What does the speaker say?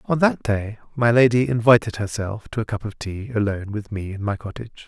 On that day, my lady invited herself to a cup of tea alone with me in my cottage.